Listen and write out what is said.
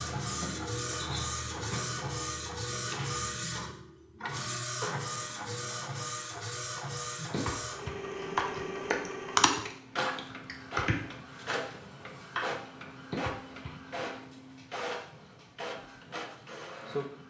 So